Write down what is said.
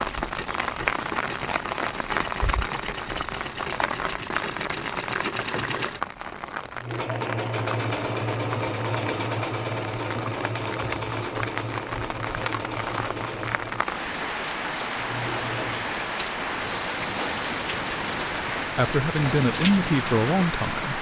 After having been at enmity for a long time,